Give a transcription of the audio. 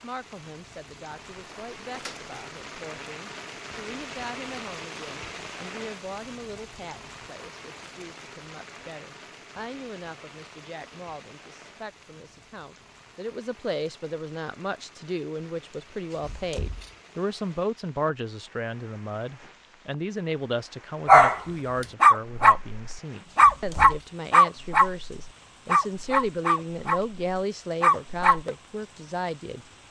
Markleham said the doctor was quite vexed about him, poor thing, so we have got him at home again, and we have bought him a little patent place, which agrees with him much better. I knew enough of Mr. Jack Maldon to suspect from this account that it was a place where there was not much to do and which was pretty well paid. There were some boats and barges astrand in the mud, and these enabled us to come within a few yards of her without being seen. Sensitive to my aunt's reverses, and sincerely believing that no galley slave or convict worked as I did,